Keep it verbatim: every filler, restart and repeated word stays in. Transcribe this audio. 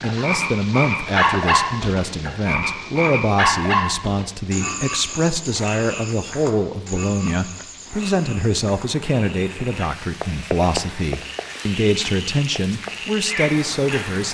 In less than a month after this interesting event, Laura Bassi, in response to the expressed desire of the whole of Bologna, presented herself as a candidate for the doctorate in philosophy. Engaged her attention were studies so diverse